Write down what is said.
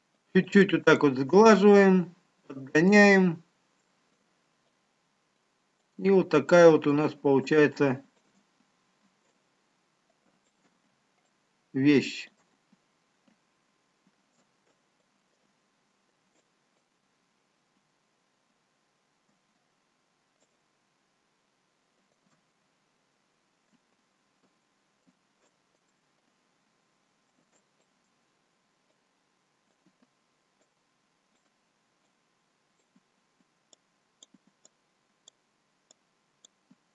Чуть-чуть вот так вот сглаживаем, подгоняем. И вот такая вот у нас получается вещь.